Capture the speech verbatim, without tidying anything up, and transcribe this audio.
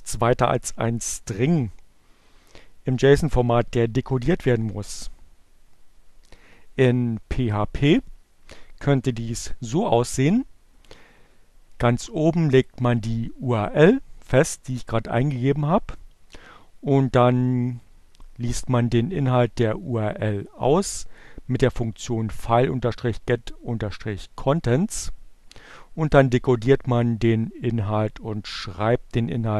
nichts weiter als ein String im JSON-Format, der dekodiert werden muss. In P H P könnte dies so aussehen. Ganz oben legt man die U R L fest, die ich gerade eingegeben habe, und dann liest man den Inhalt der U R L aus mit der Funktion file-get-contents und dann dekodiert man den Inhalt und schreibt den Inhalt